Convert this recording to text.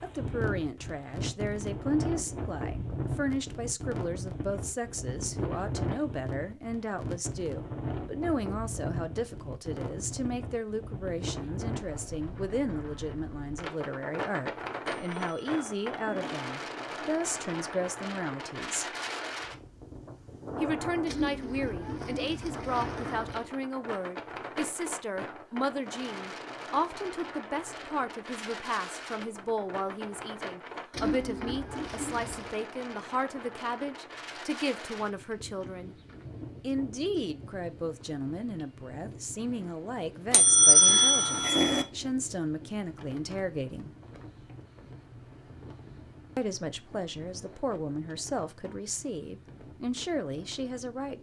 Up to prurient trash, there is a plenteous supply, furnished by scribblers of both sexes who ought to know better, and doubtless do, but knowing also how difficult it is to make their lucubrations interesting within the legitimate lines of literary art, and how easy out of them, thus transgress the moralities. He returned at night weary, and ate his broth without uttering a word. His sister, Mother Jean, often took the best part of his repast from his bowl while he was eating, a bit of meat, a slice of bacon, the heart of the cabbage, to give to one of her children. "Indeed," cried both gentlemen in a breath, seeming alike vexed by the intelligence, Shenstone mechanically interrogating. Quite as much pleasure as the poor woman herself could receive, and surely she has a right